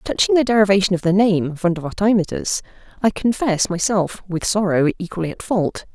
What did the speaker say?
Touching the derivation of the name Wunderwassermeters, I confess myself, with sorrow, equally at fault.